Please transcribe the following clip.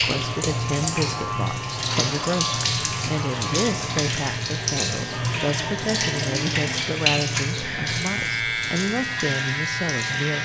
Let's get a 10 biscuit box, tender roast, and in this tray pack the candle, thus protecting whenever he takes the radishes into mice, and left them in the cellar to be